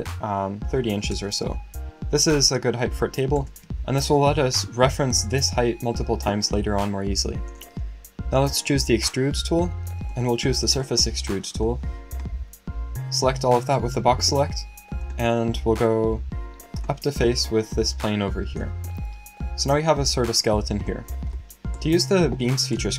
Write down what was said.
30 inches or so. This is a good height for a table, and this will let us reference this height multiple times later on more easily. Now let's choose the Extrude tool, and we'll choose the Surface Extrude tool. Select all of that with the box select, and we'll go up to face with this plane over here. So now we have a sort of skeleton here. To use the Beams features